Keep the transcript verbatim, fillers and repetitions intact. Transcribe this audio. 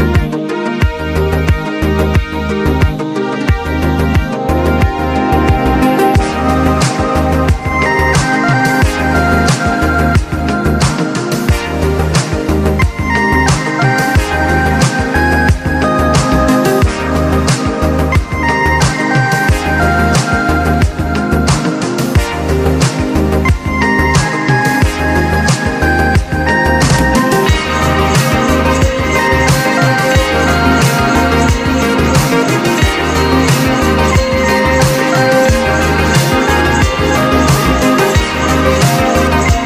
(no speech)